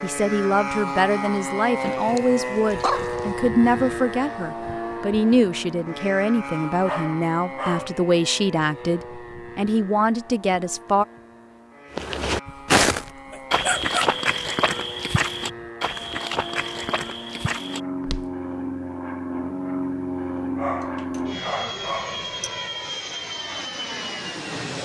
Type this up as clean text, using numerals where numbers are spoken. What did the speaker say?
He said he loved her better than his life and always would, and could never forget her. But he knew she didn't care anything about him now after the way she'd acted, and he wanted to get as far.